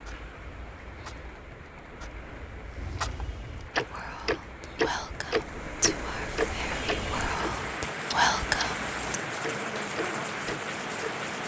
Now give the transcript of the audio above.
world. Welcome to our fairy world. Welcome.